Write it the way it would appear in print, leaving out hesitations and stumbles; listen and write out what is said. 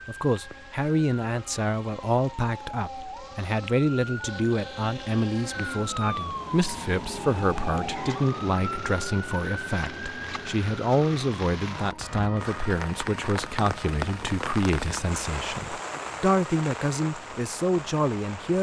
Of course, Harry and Aunt Sarah were all packed up and had very little to do at Aunt Emily's before starting. Miss Phipps, for her part, didn't like dressing for effect. She had always avoided that style of appearance which was calculated to create a sensation. Dorothy, my cousin, is so jolly, and here